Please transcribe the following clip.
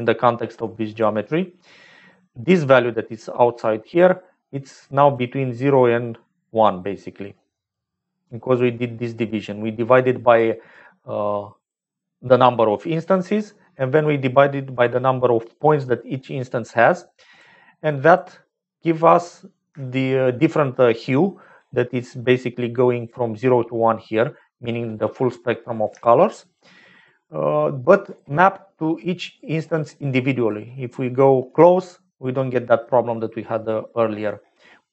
in the context of this geometry. This value that is outside here, it's now between 0 and 1 basically, because we did this division. We divided by the number of instances, and then we divided by the number of points that each instance has, and that gives us the different hue that is basically going from 0 to 1 here, meaning the full spectrum of colors, but mapped to each instance individually. If we go close, we don't get that problem that we had earlier.